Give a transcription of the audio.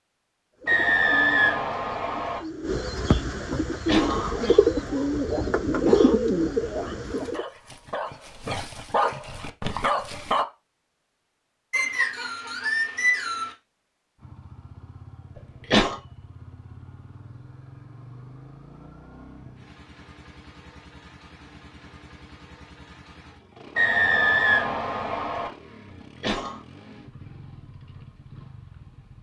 (no speech)